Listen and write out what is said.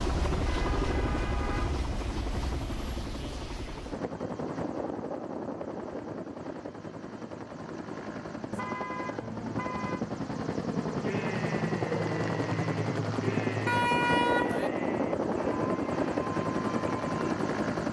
(no speech)